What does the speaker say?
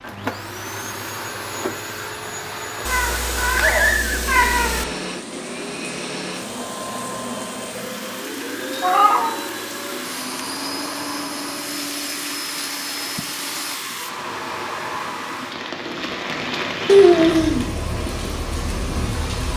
(no speech)